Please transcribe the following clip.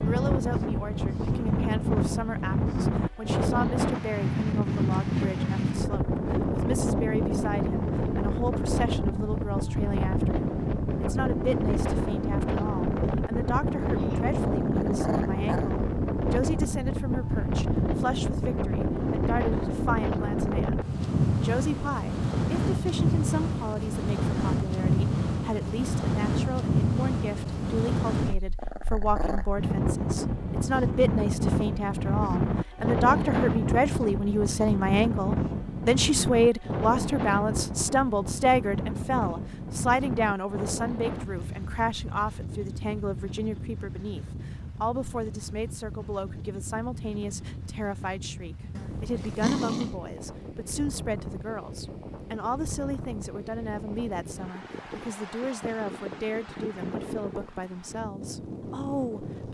Marilla was out in the orchard picking a panful of summer apples when she saw Mr. Barry coming over the log bridge down the slope, with Mrs. Barry beside him and a whole procession of little girls trailing after him. It's not a bit nice to faint after all, and the doctor hurt me dreadfully when he was on my ankle. Josie descended from her perch, flushed with victory, and darted a defiant glance at Anne. Josie Pye, if deficient in some qualities that make for popularity, had at least a natural and inborn gift, duly cultivated, for walking board fences. It's not a bit nice to faint after all, and the doctor hurt me dreadfully when he was setting my ankle. Then she swayed, lost her balance, stumbled, staggered, and fell, sliding down over the sun-baked roof and crashing off it through the tangle of Virginia creeper beneath, all before the dismayed circle below could give a simultaneous, terrified shriek. It had begun among the boys, but soon spread to the girls, and all the silly things that were done in Avonlea that summer, because the doers thereof were dared to do them, would fill a book by themselves. Oh!